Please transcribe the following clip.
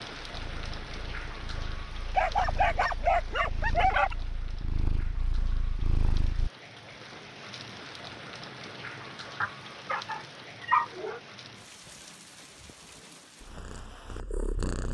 (no speech)